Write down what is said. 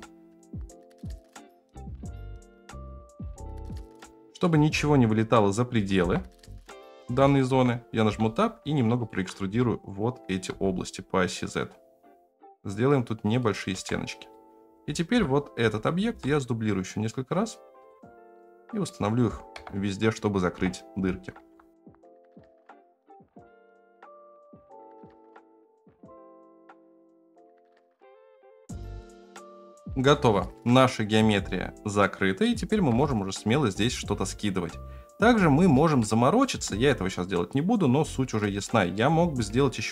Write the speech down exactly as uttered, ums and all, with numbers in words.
Чтобы ничего не вылетало за пределы данной зоны, я нажму Tab и немного проэкструдирую вот эти области по оси Z. Сделаем тут небольшие стеночки. И теперь вот этот объект я сдублирую еще несколько раз и установлю их везде, чтобы закрыть дырки. Готово. Наша геометрия закрыта, и теперь мы можем уже смело здесь что-то скидывать. Также мы можем заморочиться, я этого сейчас делать не буду, но суть уже ясна. Я мог бы сделать еще